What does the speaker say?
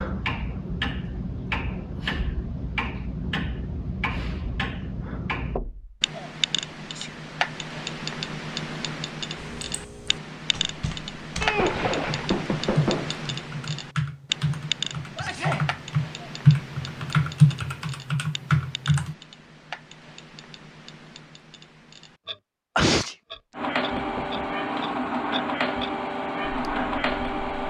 (no speech)